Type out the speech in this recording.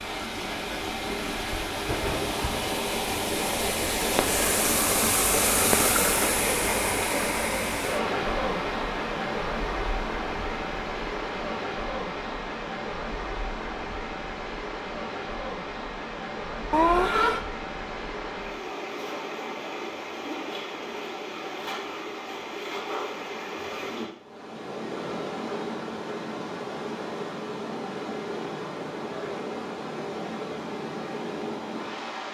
(no speech)